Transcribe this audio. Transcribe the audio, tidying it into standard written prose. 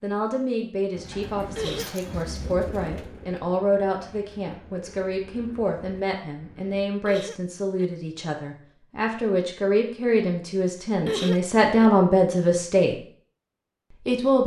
Then Al-Damigh bade his chief officers take horse forthright, and all rode out to the camp, whence Gharib came forth and met him, and they embraced and saluted each other. After which Gharib carried him to his tents, and they sat down on beds of estate. It will